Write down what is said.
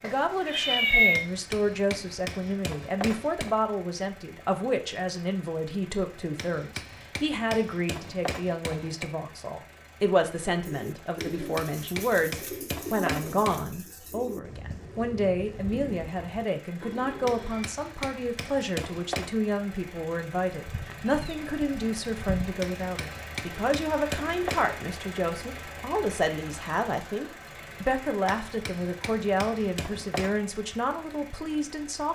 A goblet of champagne restored Joseph's equanimity, and before the bottle was emptied, of which, as an invalid, he took 2/3, he had agreed to take the young ladies to Vauxhall. It was the sentiment of the before-mentioned words, "When I'm gone," over again. One day, Amelia had a headache and could not go upon some party of pleasure to which the 2 young people were invited. Nothing could induce her friend to go without her. "Because you have a kind heart, Mr. Joseph. All the Sedleys have, I think." Becca laughed at them with a cordiality and perseverance which not a little pleased and softened